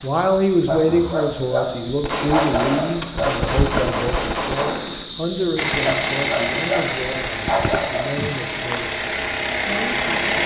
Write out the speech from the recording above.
While he was waiting for his horse, he looked through the leaves of the hotel book and saw under it what he thought the end of there and the name of Clayton.